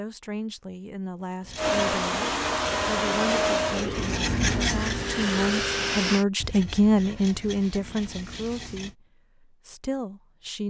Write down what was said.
So strangely, in the last few days, the wonderful paintings of the last 2 months had merged again into indifference and cruelty. Still, she